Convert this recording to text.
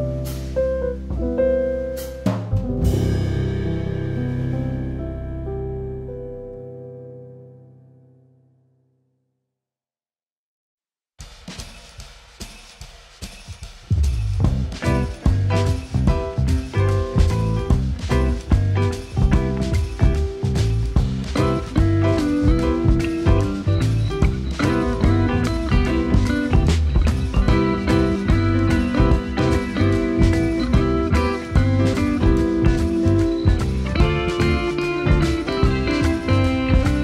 (no speech)